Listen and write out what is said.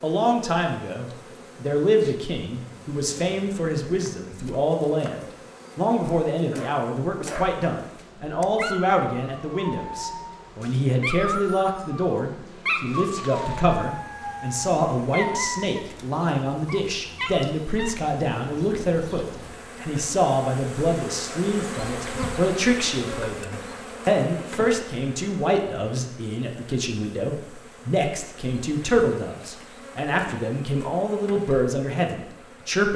A long time ago, there lived a king who was famed for his wisdom through all the land. Long before the end of the hour, the work was quite done, and all flew out again at the windows. When he had carefully locked the door, he lifted up the cover and saw a white snake lying on the dish. Then the prince got down and looked at her foot, and he saw by the blood that streamed from it what a trick she had played him. Then first came 2 white doves in at the kitchen window. Next came 2 turtle doves, and after them came all the little birds under heaven, chirping